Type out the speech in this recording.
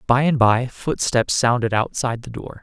By and by, footsteps sounded outside the door.